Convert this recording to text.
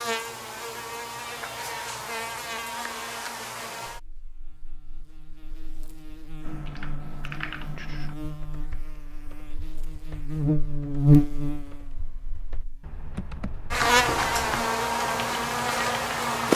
(no speech)